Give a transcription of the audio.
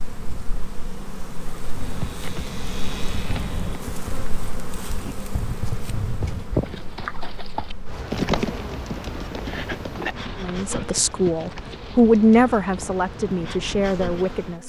Of the school, who would never have selected me to share their wickedness